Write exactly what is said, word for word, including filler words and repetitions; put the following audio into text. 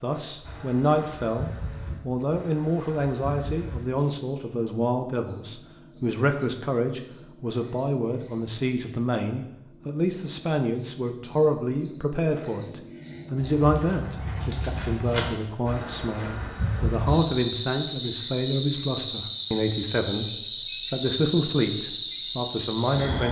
Thus, when night fell, although in mortal anxiety of the onslaught of those wild devils, whose reckless courage was a byword on the seas of the main, at least the Spaniards were tolerably prepared for it. "And is it like that?" said Captain Blood with a quiet smile, though the heart of him sank at this failure of his bluster. In eighty-seven, that this little fleet, after some minor adventures,